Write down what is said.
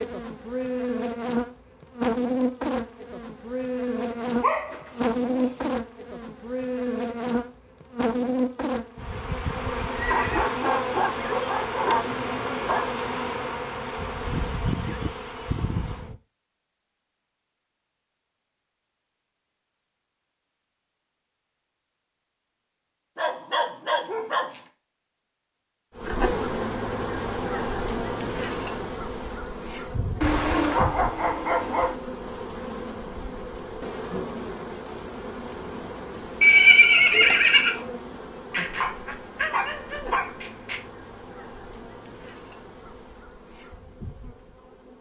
(no speech)